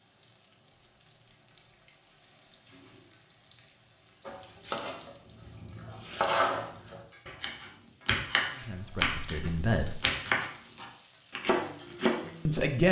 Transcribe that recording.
Hans breakfasted in bed. Again.